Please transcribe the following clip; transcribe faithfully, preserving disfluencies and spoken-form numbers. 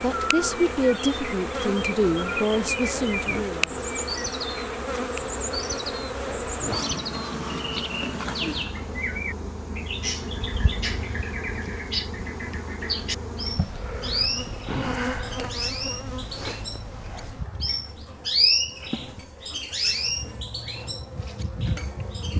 But this would be a difficult thing to do, Boris was soon to realise.